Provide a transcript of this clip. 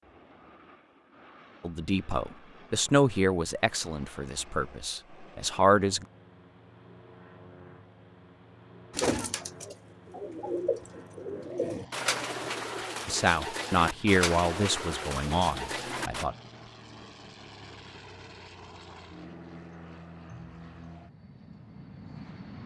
The depot. The snow here was excellent for this purpose, as hard as south, not here while this was going on, I thought.